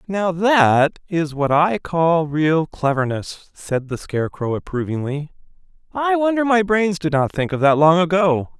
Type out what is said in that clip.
"Now that is what I call real cleverness," said the Scarecrow approvingly. "I wonder my brains did not think of that long ago."